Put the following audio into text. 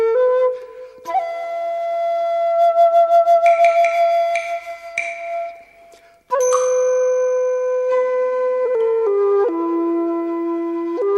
(no speech)